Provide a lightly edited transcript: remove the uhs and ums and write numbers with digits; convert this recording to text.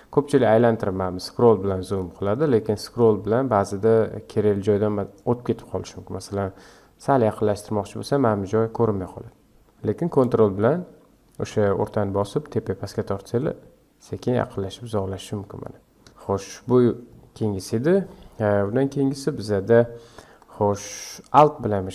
Ko'pchilik aylantirmamiz, scroll bilan zoom qiladi, lekin scroll bilan ba'zida kerakli joydan o'tib ketib qolishi mumkin. Masalan, sal yaqinlashtirmoqchi bo'lsa, mana bu joy ko'rinmay qoladi. Lekin kontrol bilan o'sha o'rtani bosib, tepa pastga tortsanglar, sekin yaqinlashib uzoqlashishi mumkin mana. Xo'sh, bu keyingisi edi. Undan keyingisi bizada xo'sh, alt bilan